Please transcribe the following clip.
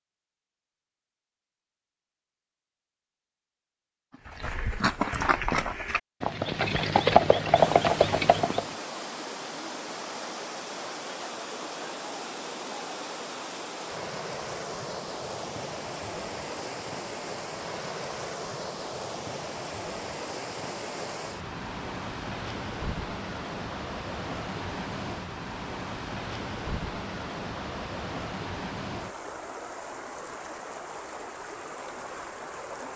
(no speech)